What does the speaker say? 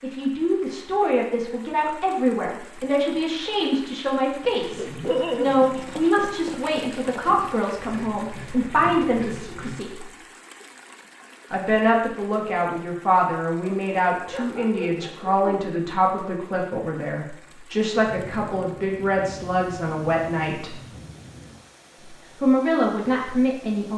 If you do, the story of this will get out everywhere, and I shall be ashamed to show my face. No, we must just wait until the Koch girls come home and bind them to secrecy. I've been up at the lookout with your father, and we made out 2 Indians crawling to the top of the cliff over there, just like a couple of big red slugs on a wet night. For Marilla would not permit any